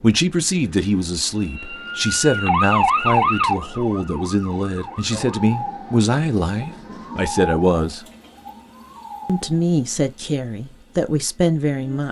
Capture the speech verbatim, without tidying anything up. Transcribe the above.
When she perceived that he was asleep, she set her mouth quietly to the hole that was in the lid, and she said to me, "Was I alive?" I said I was. "To me," said Carrie, "that we spend very much.